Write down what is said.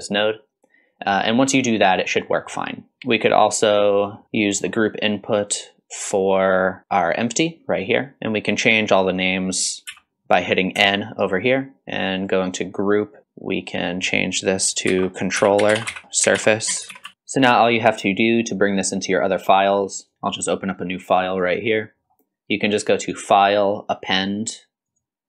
node. And once you do that, it should work fine. We could also use the group input for our empty right here, and we can change all the names by hitting N over here and going to group. We can change this to controller surface. So now all you have to do to bring this into your other files, I'll just open up a new file right here. You can just go to File, Append,